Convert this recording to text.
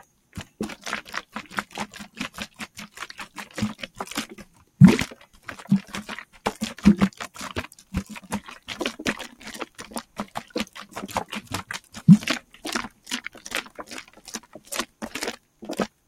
(no speech)